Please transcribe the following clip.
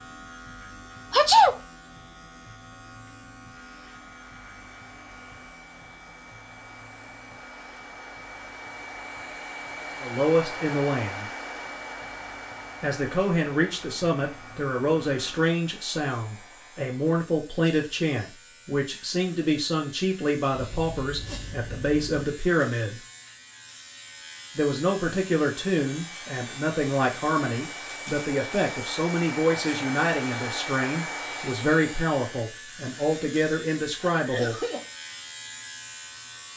Achoo! The lowest in the land. As the Kohen reached the summit, there arose a strange sound, a mournful, plaintive chant, which seemed to be sung chiefly by the paupers at the base of the pyramid. There was no particular tune, and nothing like harmony, but the effect of so many voices uniting in this strain was very powerful and altogether indescribable.